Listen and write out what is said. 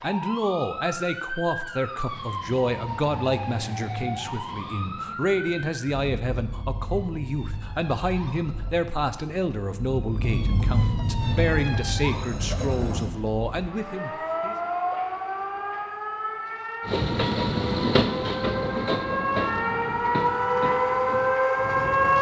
And lo, as they quaffed their cup of joy, a godlike messenger came swiftly in, radiant as the eye of heaven, a comely youth, and behind him there passed an elder of noble gait and countenance, bearing the sacred scrolls of law, and with him